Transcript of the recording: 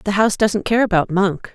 The house doesn't care about Monk.